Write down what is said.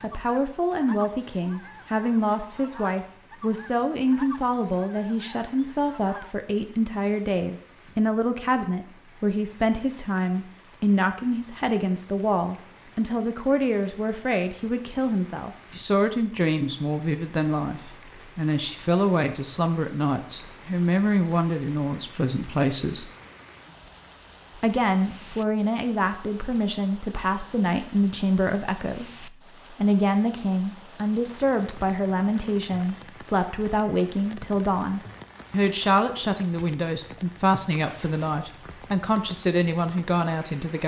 A powerful and wealthy king, having lost his wife, was so inconsolable that he shut himself up for 8 entire days in a little cabinet, where he spent his time in knocking his head against the wall, until the courtiers were afraid he would kill himself. She saw it in dreams more vivid than life, and as she fell away to slumber at nights, her memory wandered in all its pleasant places. Again Florina exacted permission to pass the night in the Chamber of Echoes, and again the king, undisturbed by her lamentation, slept without waking till dawn. He heard Charlotte shutting the windows and fastening up for the night, unconscious that anyone had gone out into the garden.